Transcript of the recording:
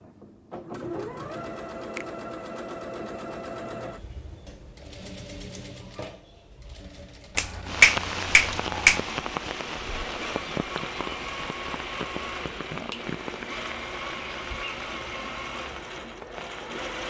(no speech)